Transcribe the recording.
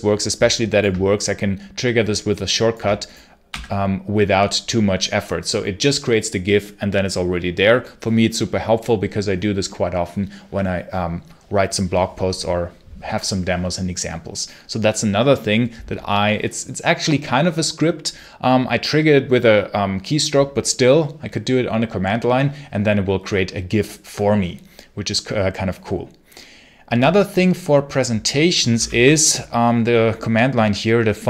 works, especially that it works. I can trigger this with a shortcut without too much effort. So it just creates the GIF and then it's already there. For me, it's super helpful because I do this quite often when I write some blog posts or have some demos and examples. So that's another thing that it's actually kind of a script. I trigger it with a keystroke, but still I could do it on a command line and then it will create a GIF for me, which is kind of cool. Another thing for presentations is the command line here, the